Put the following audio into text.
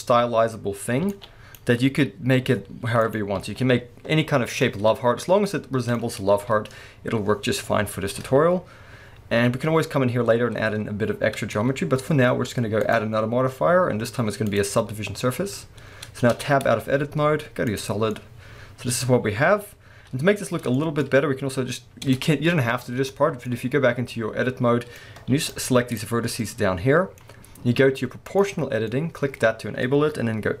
stylizable thing that you could make it however you want. You can make any kind of shaped love heart. As long as it resembles a love heart, it'll work just fine for this tutorial. And we can always come in here later and add in a bit of extra geometry, but for now we're just going to go add another modifier, and this time it's going to be a subdivision surface. So now tab out of edit mode, go to your solid. So this is what we have. And to make this look a little bit better, we can also just, you don't have to do this part, but if you go back into your edit mode and you just select these vertices down here, you go to your proportional editing, click that to enable it, and then go